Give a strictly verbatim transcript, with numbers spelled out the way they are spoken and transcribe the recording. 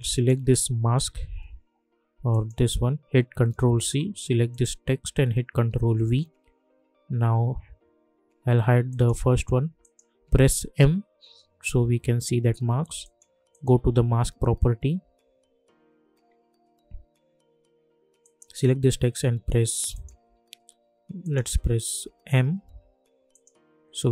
select this mask or this one, hit Control C, select this text and hit Control V. Now I'll hide the first one, press M so we can see that marks. Go to the mask property, select this text and press, let's press M.